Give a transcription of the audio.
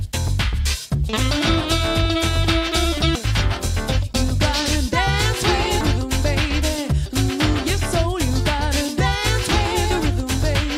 (no speech)